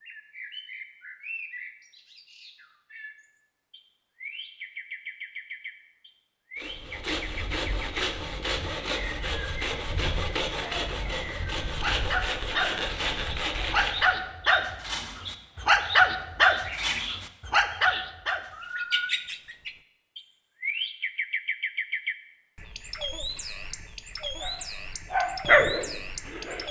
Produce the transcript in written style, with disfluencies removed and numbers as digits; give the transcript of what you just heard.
(no speech)